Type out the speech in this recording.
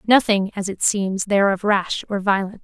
Nothing, as it seems, there of rash or violent.